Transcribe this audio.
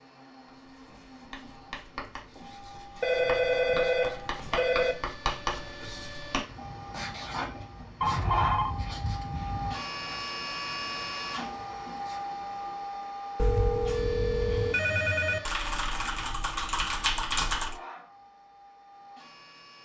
(no speech)